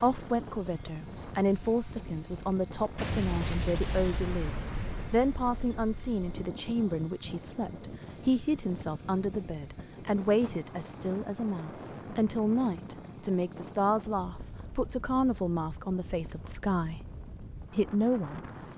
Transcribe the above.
Off went Corvetto, and in 4 seconds was on the top of the mountain where the ogre lived. Then, passing unseen into the chamber in which he slept, he hid himself under the bed and waited as still as a mouse, until night, to make the stars laugh, puts a carnival mask on the face of the sky. Hit no one,